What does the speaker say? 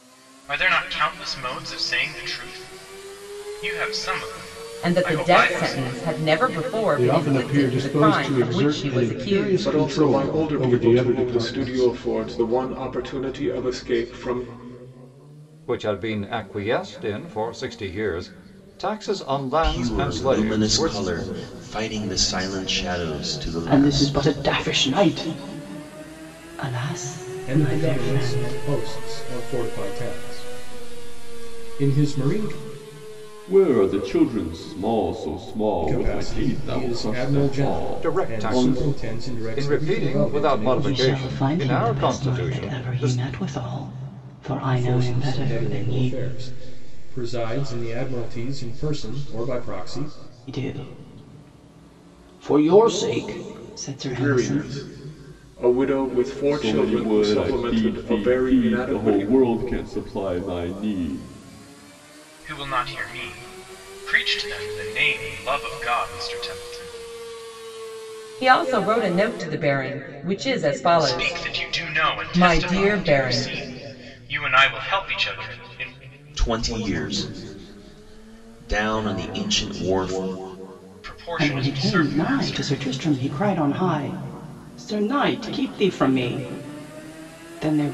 Are there not countless modes of saying the truth? You have some of them. And that the death sentence had never before been inflicted for the crime of which she was accused. But also why older people told the studio affords the one opportunity of escape from... which had been acquiesced in for 60 years. Taxes on lands and slaves. Luminous color, fighting the silent shadows to the last. And this is but a daffish night. Alas. And the mountains and posts of fortified towns. In his marine... Where are the children small, so small, with my teeth that will crush them all? Direct taxes. In repeating, without modification, in our Constitution... ever ye met withal, for I know him better than ye. Presides in the Admiralties in person or by proxy. He do. For your sake, said Sir Henderson. A widow with 4 children who supplemented a very inadequate... The whole world can supply my need. Who will not hear me? Preach to them in the name and love of God, Mr. Templeton. He also wrote a note to the Baron, which is as follows. Speak that you do know and my dear Baron, you and I will help each other in 20 years. Down on the ancient wharf. And when he came nigh to Sir Tristram, he cried on high, Sir Knight, keep thee from me. Then there